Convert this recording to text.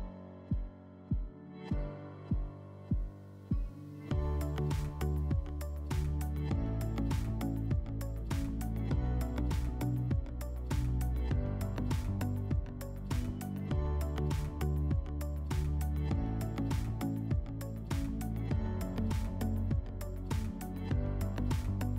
(no speech)